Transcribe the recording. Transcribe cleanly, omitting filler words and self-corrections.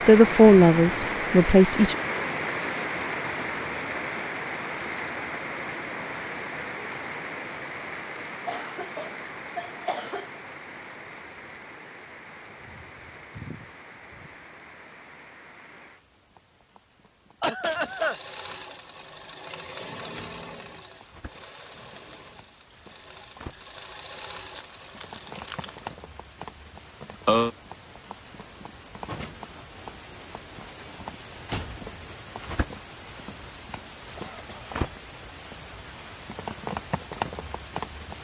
So the 4 levels were placed each.